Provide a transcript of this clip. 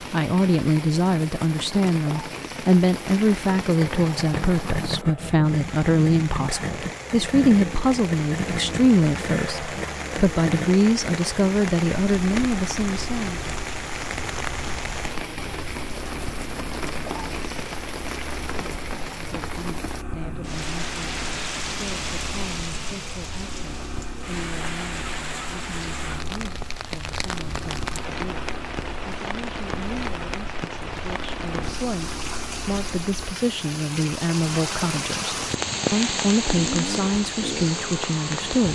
I ardently desired to understand them, and bent every faculty towards that purpose, but found it utterly impossible. This reading had puzzled me extremely at first, but by degrees I discovered that he uttered many of the same sounds. Marked the dispositions of these amiable cottagers, and on the paper signs for speech which he understood.